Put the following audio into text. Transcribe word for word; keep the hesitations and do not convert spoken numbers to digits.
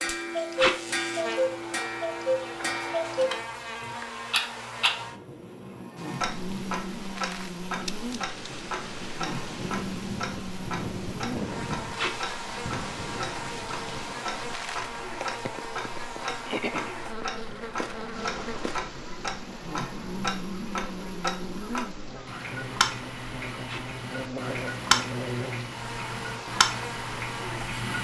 (no speech)